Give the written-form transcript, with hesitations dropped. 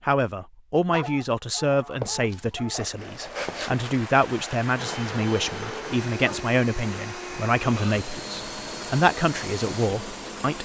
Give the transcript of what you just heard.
However, all my views are to serve and save the 2 Sicilies, and to do that which their majesties may wish me, even against my own opinion, when I come to Naples. And that country is at war, right?